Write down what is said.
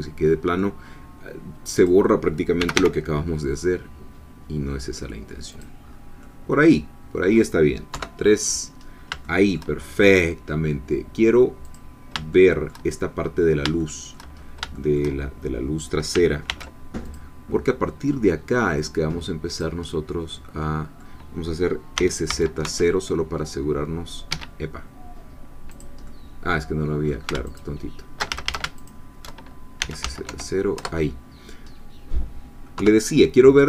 Así que de plano se borra prácticamente lo que acabamos de hacer y no es esa la intención. Por ahí está bien. 3, ahí, perfectamente. Quiero ver esta parte de la luz, de la luz trasera, porque a partir de acá es que vamos a empezar nosotros vamos a hacer SZ0 solo para asegurarnos. Epa. Es que no lo había, claro, qué tontito. SZ0, ahí. Le decía, quiero ver